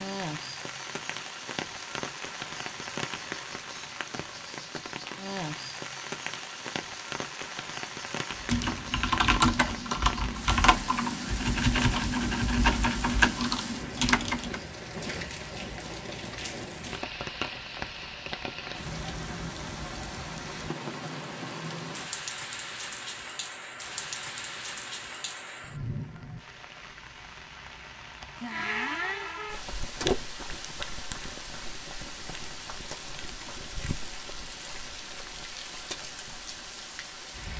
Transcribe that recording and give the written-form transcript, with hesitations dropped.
(no speech)